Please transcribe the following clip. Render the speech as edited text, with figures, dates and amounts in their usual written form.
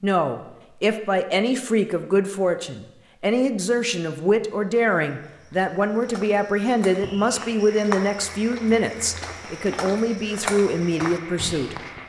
No, if by any freak of good fortune, any exertion of wit or daring, that one were to be apprehended, it must be within the next few minutes. It could only be through immediate pursuit.